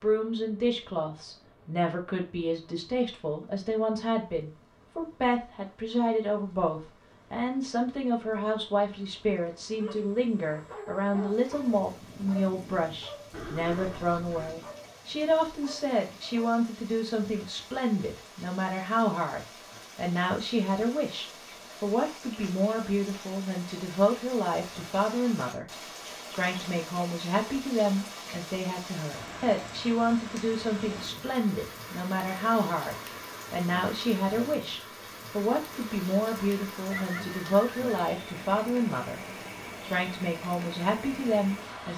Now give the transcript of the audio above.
Brooms and dishcloths never could be as distasteful as they once had been, for Beth had presided over both, and something of her housewifely spirit seemed to linger around the little mop in the old brush, never thrown away. She had often said she wanted to do something splendid, no matter how hard, and now she had her wish, for what could be more beautiful than to devote her life to father and mother, trying to make home as happy to them as they had to her. She wanted to do something splendid, no matter how hard, and now she had her wish, for what could be more beautiful than to devote her life to father and mother, trying to make home as happy to them as